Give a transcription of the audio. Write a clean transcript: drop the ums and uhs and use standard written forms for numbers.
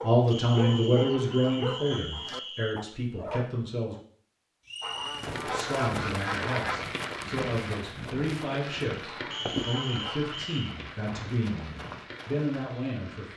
All the time, the weather was growing colder. Eric's people kept themselves slouched around the house. So of those 35 ships, only 15 got to Greenland. Been in that land for